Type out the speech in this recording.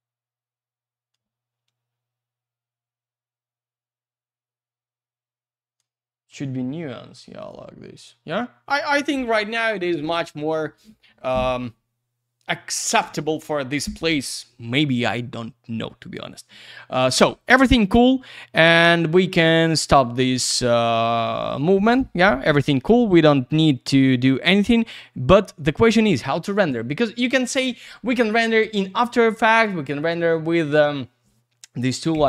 Should be nuance, yeah, like this. Yeah, I think right now it is much more acceptable for this place. Maybe, I don't know, to be honest. So everything cool, and we can stop this movement. Yeah, everything cool, we don't need to do anything. But the question is how to render, because you can say we can render in After Effects, we can render with this tool